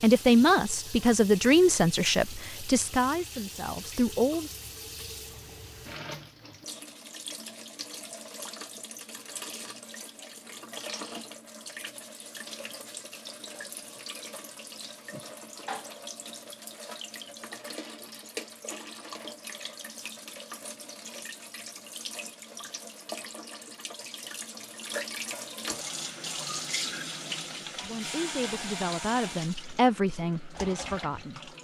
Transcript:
and if they must, because of the dream censorship, disguise themselves through old... one is able to develop out of them everything that is forgotten.